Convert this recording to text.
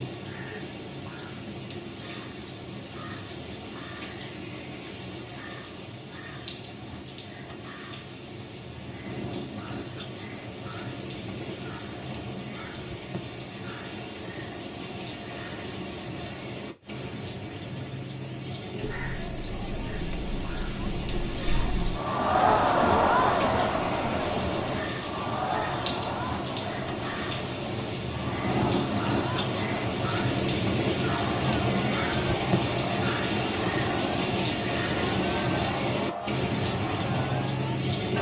(no speech)